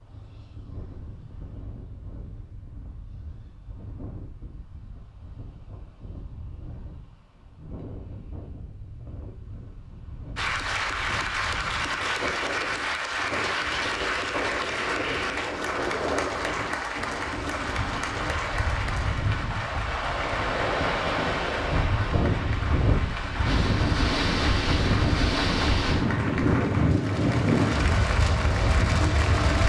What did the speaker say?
(no speech)